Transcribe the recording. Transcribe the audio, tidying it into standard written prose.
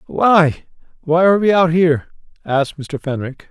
Why are we out here?" asked Mr. Fenwick.